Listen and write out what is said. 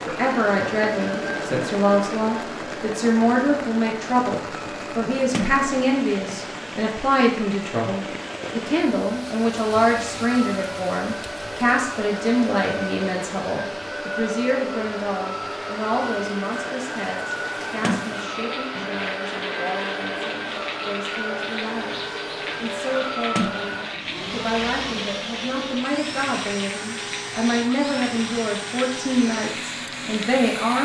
Ever I dread him, said Sir Launcelot, that Sir Mordred will make trouble, for he is passing envious, and applieth him to trouble. The candle, in which a large stranger had formed, cast but a dim light in the immense hovel. The brazier had grown dull, and all those monstrous heads cast in the shape of fingers on the wall of incense. Those hands were loud, and so appalled me, that by laughing that had not the might of God been with me, I might never have endured 14 nights, and they armed